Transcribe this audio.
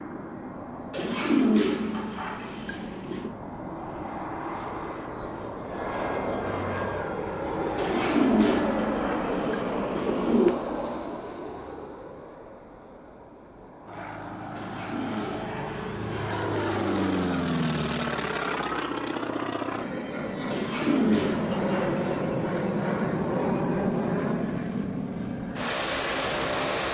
(no speech)